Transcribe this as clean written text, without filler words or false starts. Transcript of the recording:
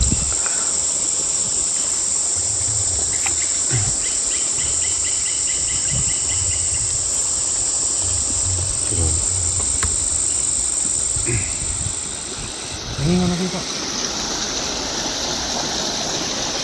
Ini mana sih Pak?